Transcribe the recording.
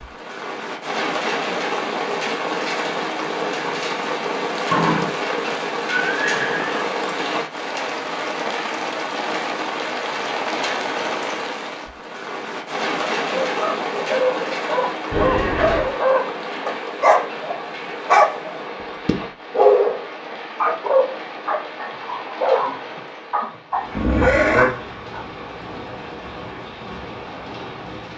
(no speech)